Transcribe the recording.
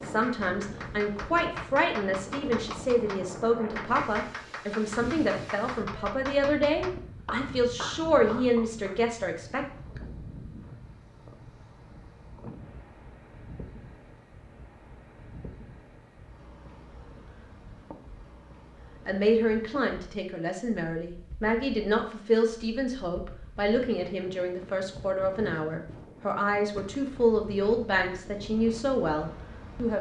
Sometimes I'm quite frightened that Stephen should say that he has spoken to Papa, and from something that fell from Papa the other day, I feel sure he and Mr. Guest are expecting. And made her inclined to take her lesson merrily. Maggie did not fulfill Stephen's hope by looking at him during the first quarter of an hour. Her eyes were too full of the old Banks that she knew so well,